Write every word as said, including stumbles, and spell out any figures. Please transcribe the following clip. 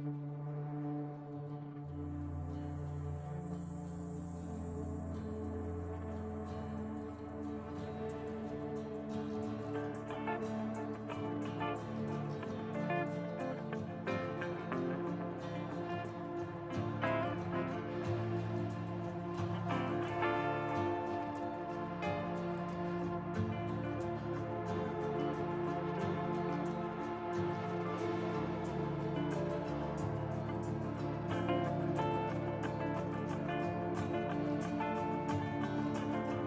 (no speech)